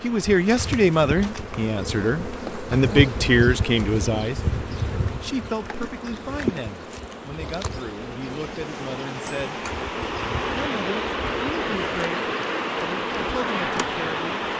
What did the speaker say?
"He was here yesterday, Mother," he answered her, and the big tears came to his eyes. She felt perfectly fine then. When they got through, he looked at his mother and said, "Now, Mother, you needn't be afraid. I told him I'd take care of you.